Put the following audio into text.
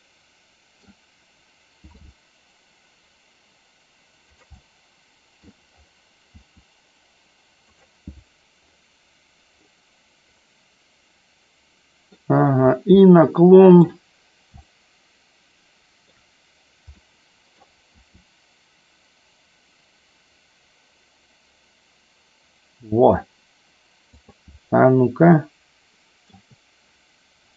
Ага, и наклон вот. А ну-ка.